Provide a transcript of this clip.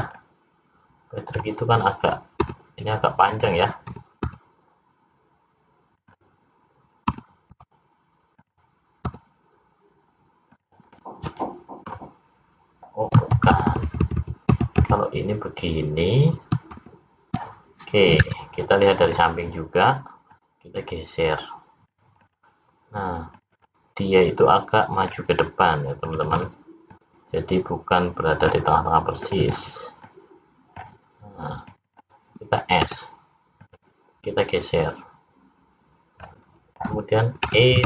Patrick itu kan ini agak panjang ya. Oh bukan, kalau ini begini. Oke, kita lihat dari samping juga, kita geser. Nah, dia itu agak maju ke depan ya teman-teman, jadi bukan berada di tengah-tengah persis. Nah, kita S, kita geser, kemudian E